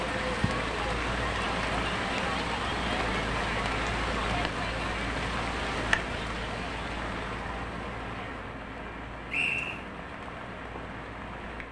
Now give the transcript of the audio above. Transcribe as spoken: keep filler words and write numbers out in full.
(no speech)